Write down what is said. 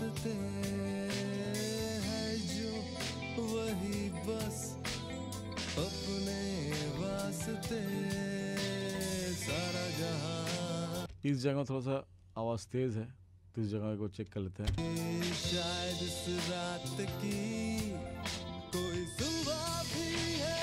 रास्ते हैं जो वही बस अपने वास्ते सारा जहां। इस जगह थोड़ा सा आवाज तेज है तो इस जगह को चेक कर लेते हैं। शायद इस रात की